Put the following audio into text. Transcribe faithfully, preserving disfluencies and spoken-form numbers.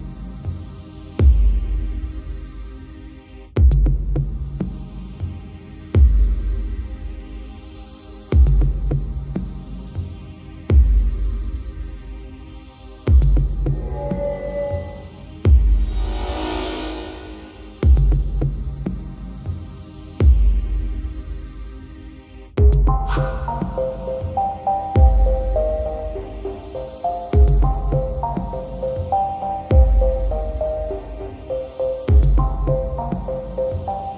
(no speech)